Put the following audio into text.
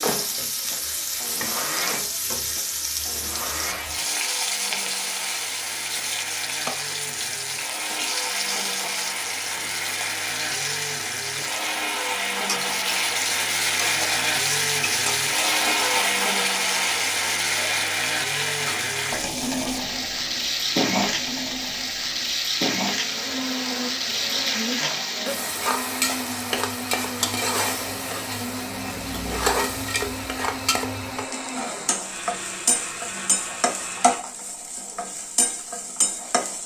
(no speech)